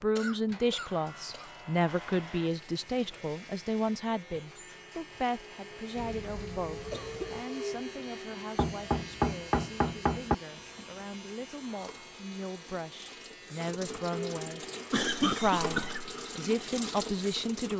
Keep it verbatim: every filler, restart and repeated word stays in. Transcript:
brooms and dishcloths never could be as distasteful as they once had been. Big Beth had presided over both, and something of her housewifely spirit seemed to linger around the little mop in the old brush, never thrown away. He cried, as if in opposition to the